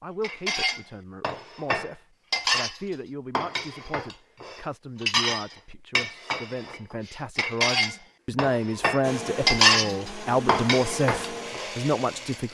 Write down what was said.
I will keep it, returned Morcerf, but I fear that you will be much disappointed, accustomed as you are to picturesque events and fantastic horizons. Whose name is Franz de Epinal, Albert de Morcerf. There's not much difficulty